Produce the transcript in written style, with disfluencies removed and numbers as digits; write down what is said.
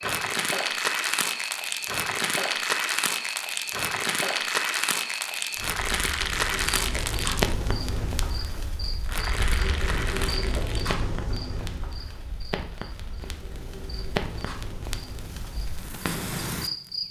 (no speech)